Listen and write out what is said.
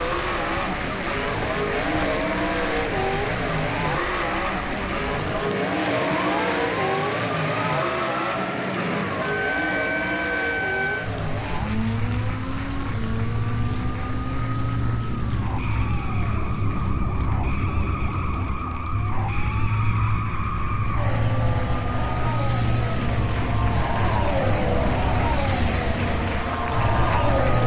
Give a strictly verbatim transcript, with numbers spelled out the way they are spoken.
(no speech)